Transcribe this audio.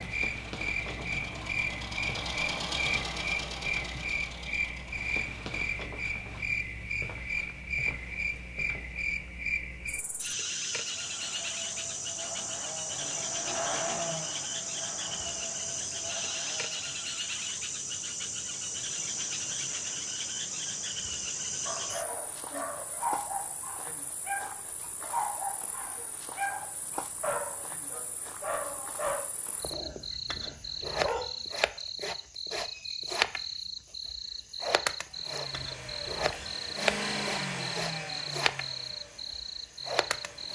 (no speech)